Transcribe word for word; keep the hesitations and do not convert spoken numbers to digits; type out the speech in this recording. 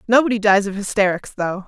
Nobody dies of hysterics, though.